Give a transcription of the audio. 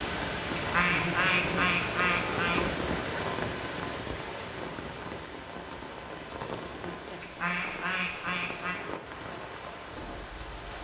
(no speech)